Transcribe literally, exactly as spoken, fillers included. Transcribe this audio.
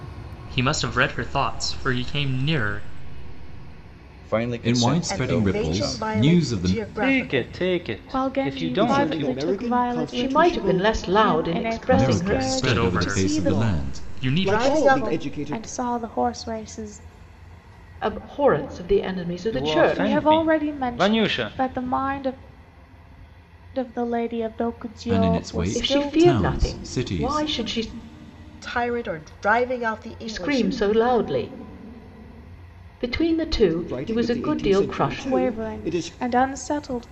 He must have read her thoughts, for he came nearer. Finally, in wide-spreading ripples, news of the... Take it, take it. While if you don't took Violet, she might have been less loud in expressing her spread over the face of the land. You need to and saw the horse races. Abhorrence of the enemies of the church. We have already mentioned Vanyusha. that the mind of of the Lady of Dokujo and in its wake, if she feared nothing, cities. Why should she tyrant or driving out the English scream so loudly? Between the two, he was a good deal crushed, wavering, and unsettled